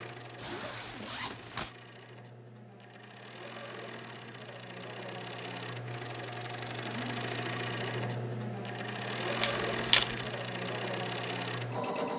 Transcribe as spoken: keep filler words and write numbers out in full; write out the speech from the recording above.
(no speech)